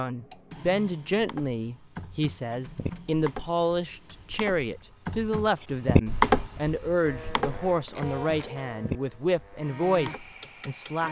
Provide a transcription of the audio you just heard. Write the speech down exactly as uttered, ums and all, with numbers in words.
"Bend gently," he says, "in the polished chariot to the left of them, and urge the horse on the right hand with whip and voice, and slap